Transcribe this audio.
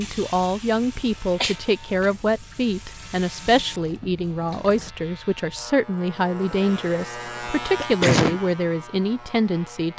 to all young people to take care of wet feet, and especially eating raw oysters, which are certainly highly dangerous, particularly where there is any tendency